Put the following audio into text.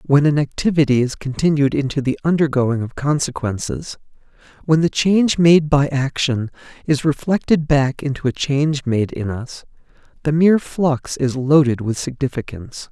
When an activity is continued into the undergoing of consequences, when the change made by action is reflected back into a change made in us, the mere flux is loaded with significance.